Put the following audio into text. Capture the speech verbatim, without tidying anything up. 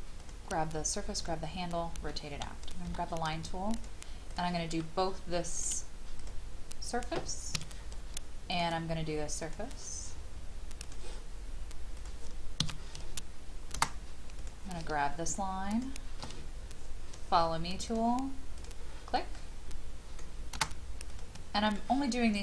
grab the surface, grab the handle, rotate it out. I'm going to grab the line tool, and I'm going to do both this surface, and I'm going to do this surface. I'm going to grab this line, follow me tool, click, and I'm only doing these